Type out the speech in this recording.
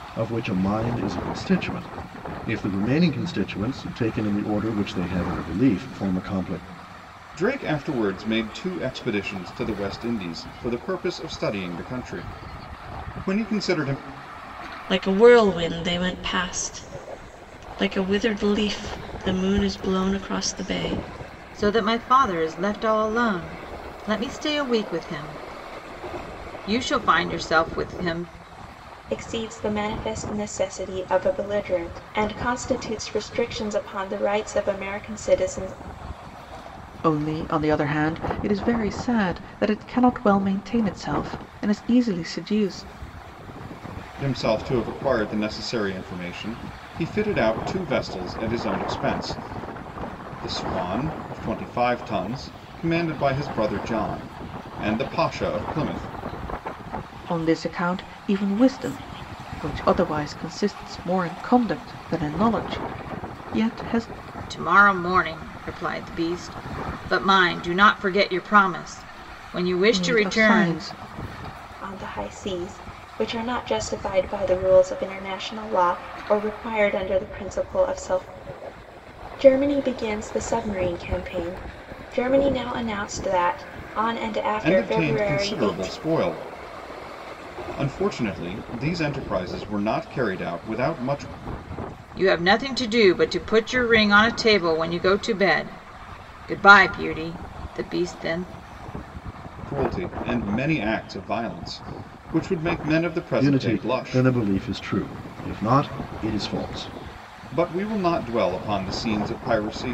of which a mind is a constituent. If the remaining constituents, taken in the order which they have in a belief, form a complex. Drake afterwards made 2 expeditions to the West Indies for the purpose of studying the country. When he considered him like a whirlwind they went past. Like a withered leaf, the moon is blown across the bay. So that my father is left all alone. Let me stay a week with him. You shall find yourself with him. Exceeds the manifest necessity of a belligerent, and constitutes restrictions upon the rights of American citizens. Only, on the other hand, it is very sad that it cannot well maintain itself, and is easily seduced. Himself to have acquired the necessary information, he fitted out 2 vessels at his own expense. The Swan, of 25 tons, commanded by his brother John, and the Pasha of Plymouth. On this account, even wisdom, which otherwise consists more in conduct than in knowledge, yet has... "Tomorrow morning," replied the beast. "But mind, do not forget your promise. When you wish to return on the high seas, which are not justified by the rules of international law or required under the principle of self. Germany begins the submarine campaign. Germany now announced that, on and after February 18th... considerable spoil. Unfortunately, these enterprises were not carried out without much... You have nothing to do but to put your ring on a table when you go to bed. Goodbye, beauty," the beast then. Cruelty and many acts of violence, which would make men of the present day blush. Then the belief is true. If not, it is false. But we will not dwell upon the scenes of piracy